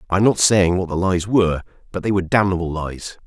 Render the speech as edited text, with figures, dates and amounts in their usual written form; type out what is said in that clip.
I'm not saying what the lies were, but they were damnable lies.